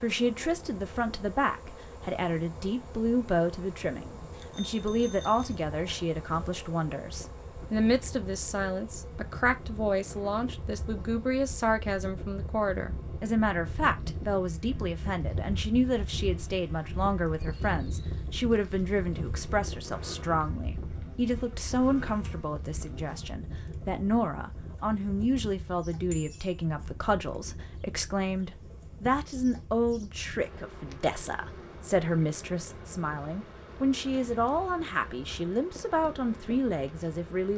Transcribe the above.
for she had twisted the front to the back, had added a deep blue bow to the trimming, and she believed that altogether she had accomplished wonders. In the midst of this silence a cracked voice launched this lugubrious sarcasm from the corridor. As a matter of fact, Belle was deeply offended, and she knew that if she had stayed much longer with her friends she would have been driven to express herself strongly. Edith looked so uncomfortable at this suggestion that Nora, on whom usually fell the duty of taking up the cudgels, exclaimed, "That is an old trick of Fidessa," said her mistress, smiling. "When she is at all unhappy she limps about on 3 legs as if really